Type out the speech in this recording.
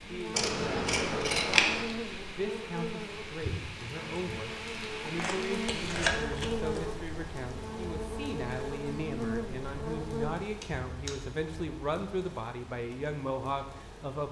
This counts as great, these are over, and he believes so history recounts he was senilely enamored, and on whose naughty account he was eventually run through the body by a young Mohawk of